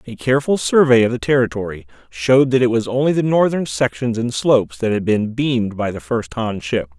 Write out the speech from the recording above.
A careful survey of the territory showed that it was only the northern sections and slopes that had been beamed by the first Han ship.